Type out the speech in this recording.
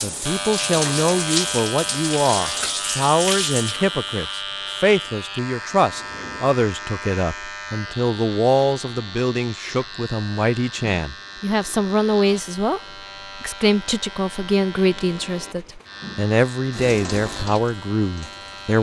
The people shall know you for what you are, cowards and hypocrites, faithless to your trust. Others took it up, until the walls of the building shook with a mighty chant. You have some runaways as well? Exclaimed Chichikov, again greatly interested. And every day their power grew.